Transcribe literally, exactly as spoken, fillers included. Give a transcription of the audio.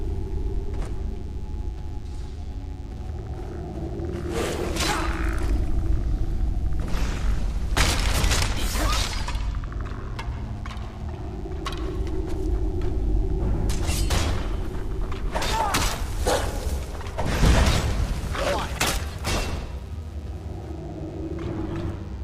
(no speech)